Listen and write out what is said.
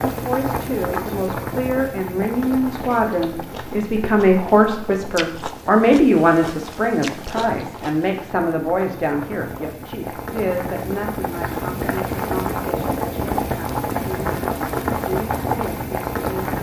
Voice 2, the most clear and ringing squadron, is become a hoarse whisper. Or maybe you wanted to spring a surprise and make some of the boys down here get cheap. It is that nothing like confidential conversation.